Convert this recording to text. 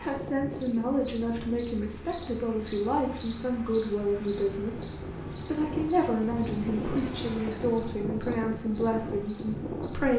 Has sense and knowledge enough to make him respectable if he likes in some good worldly business, but I can never imagine him preaching and exhorting and pronouncing blessings and praying